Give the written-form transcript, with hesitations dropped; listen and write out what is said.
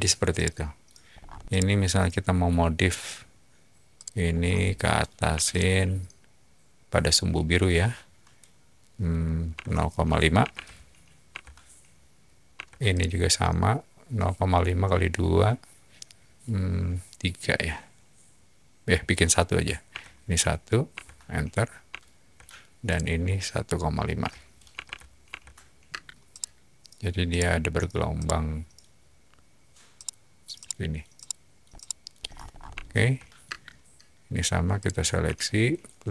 seperti itu. Ini misalnya kita mau modif ini ke atasin pada sumbu biru ya, 0,5. Ini juga sama, 0,5 kali 2, 3 ya. Bikin 1 aja. Ini 1, enter. Dan ini 1,5. Jadi dia ada bergelombang seperti ini. Oke. Ini sama, kita seleksi.